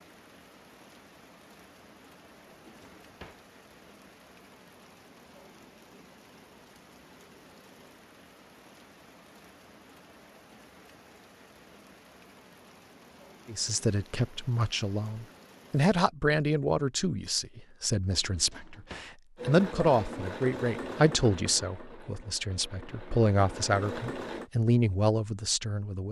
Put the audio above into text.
Cases that had kept much alone. And had hot brandy and water too, you see, said Mr. Inspector, and then cut off at a great rate. I told you so, quoth Mr. Inspector, pulling off his outer coat and leaning well over the stern with a